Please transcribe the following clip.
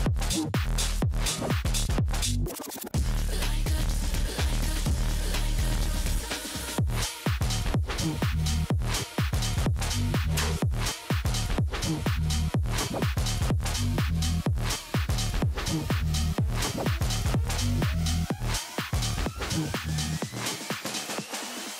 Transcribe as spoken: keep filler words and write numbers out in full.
(no speech)